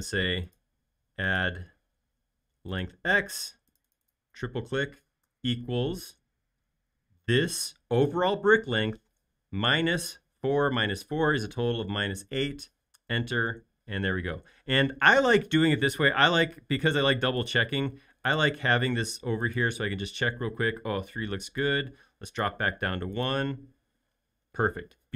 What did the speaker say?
say add length X, triple click, equals this overall brick length minus 4 is a total of -8. Enter, and there we go. And I like doing it this way. Because I like double checking, I like having this over here so I can just check real quick. Oh, 3 looks good. Let's drop back down to 1. Perfect.